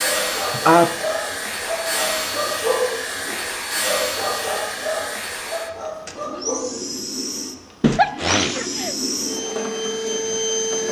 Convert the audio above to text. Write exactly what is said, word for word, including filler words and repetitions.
Uh,